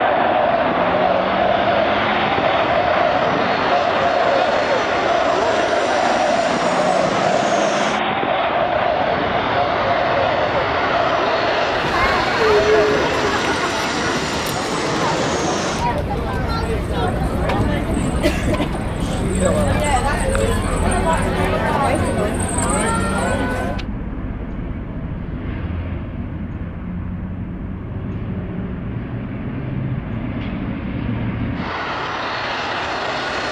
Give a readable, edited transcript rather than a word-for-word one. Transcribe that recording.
(no speech)